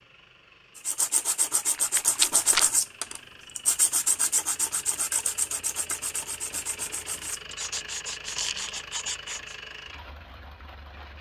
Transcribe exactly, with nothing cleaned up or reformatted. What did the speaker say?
(no speech)